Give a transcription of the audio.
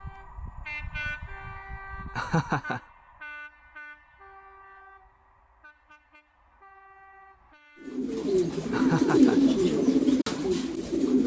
(no speech)